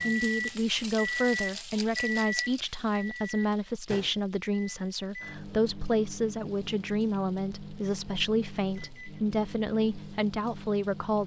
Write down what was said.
Indeed, we should go further and recognize each time as a manifestation of the dream sensor those places at which a dream element is especially faint, indefinitely and doubtfully recalled